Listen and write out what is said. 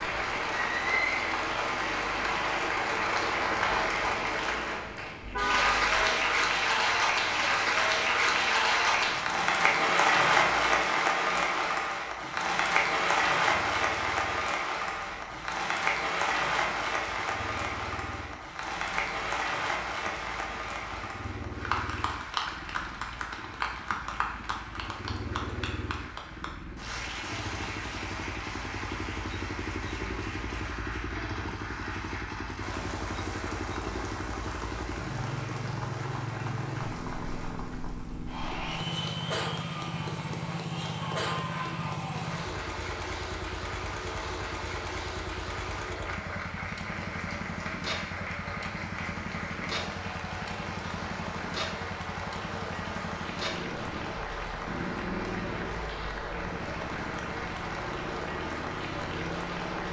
(no speech)